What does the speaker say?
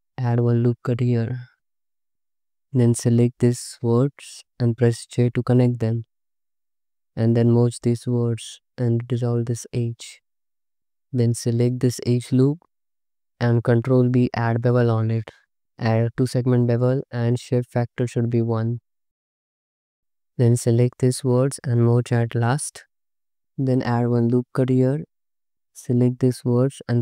add one loop cut here. Then select these words and press J to connect them. And then merge these words and dissolve this H. Then select this H loop and Ctrl B, add bevel on it. Add a 2-segment bevel and shape factor should be 1. Then select these words and merge at last. Then add one loop cut here. Select these words and